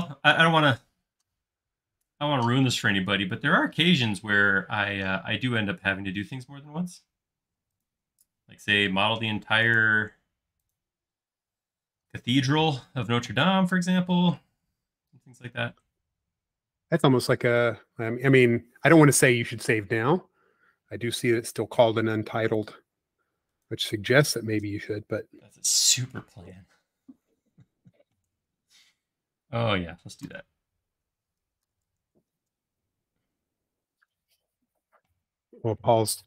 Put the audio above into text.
I don't want to ruin this for anybody, but there are occasions where I do end up having to do things more than once. Like, say, model the entire Cathedral of Notre Dame, for example, things like that. That's almost like a, I mean, I don't want to say you should save now. I do see it's still called an untitled, which suggests that maybe you should, but. That's a super plan. Oh yeah, let's do that. Well, Paul's